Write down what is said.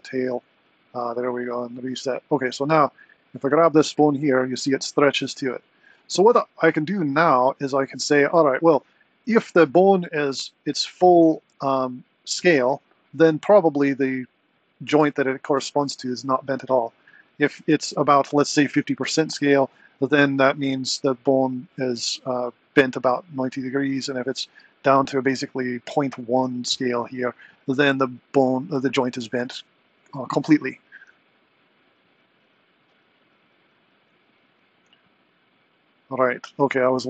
tail. There we go, and reset. Okay, so now if I grab this bone here, you see it stretches to it. So what I can do now is I can say, all right, well, if the bone is its full scale, then probably the joint that it corresponds to is not bent at all. If it's about, let's say, 50% scale, then that means the bone is bent about 90 degrees, and if it's down to basically 0.1 scale here, then the joint is bent completely. All right, okay, I was